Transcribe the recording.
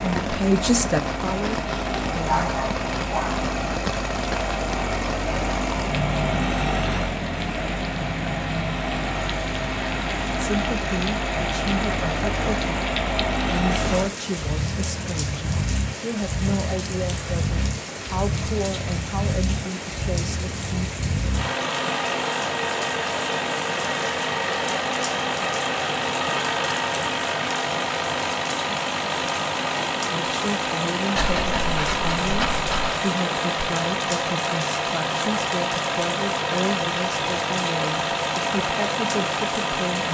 And the page is step forward. Sympathy, touching her perfectly when he thought she was a stranger. You have no idea, brother, how poor and how empty the place would be. Richard, waiting for the correspondence, he had replied that his instructions were to forward all letters to Harlow. The prefect had been put to print